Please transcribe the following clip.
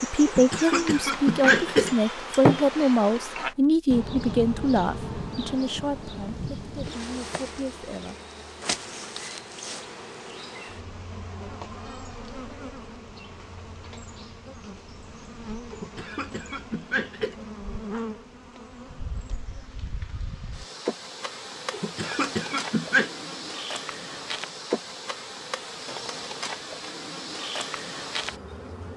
The people hearing him speak out of his neck, for he had no mouth, immediately began to laugh, which in a short time led to the being as happy as ever.